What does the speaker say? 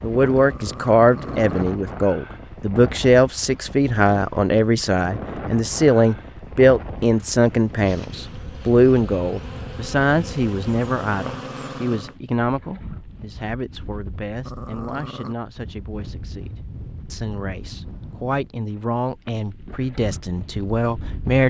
The woodwork is carved ebony with gold. The bookshelves 6 feet high on every side, and the ceiling built in sunken panels, blue and gold. Besides, he was never idle. He was economical. His habits were the best, and why should not such a boy succeed? And race, quite in the wrong and predestined to well merited